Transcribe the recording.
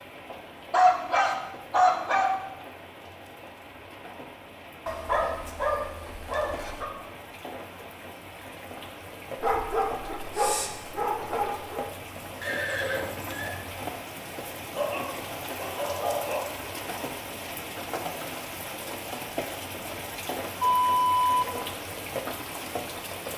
(no speech)